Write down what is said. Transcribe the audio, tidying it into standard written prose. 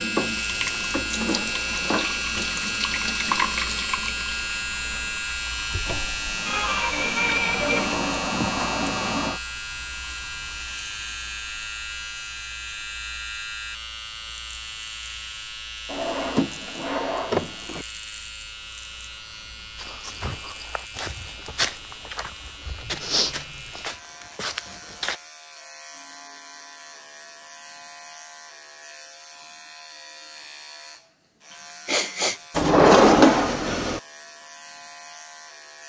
(no speech)